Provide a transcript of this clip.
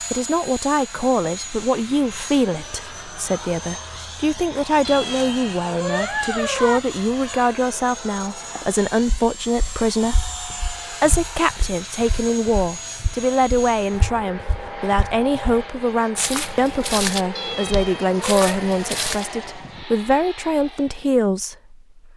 "It is not what I call it, but what you feel it," said the other. "Do you think that I don't know you well enough to be sure that you regard yourself now as an unfortunate prisoner? As a captive taken in war, to be led away in triumph, without any hope of a ransom? Jump upon her, as Lady Glencora had once expressed it, with very triumphant heels."